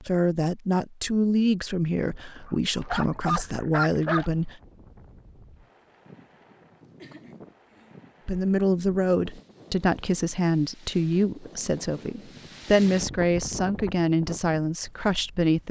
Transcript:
Sir, that not 2 leagues from here we shall come across that wily Reuben in the middle of the road. Did not kiss his hand to you, said Sophie. Then Miss Grey sunk again into silence, crushed beneath